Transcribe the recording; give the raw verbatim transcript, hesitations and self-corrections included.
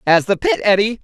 as the Pit Eddy.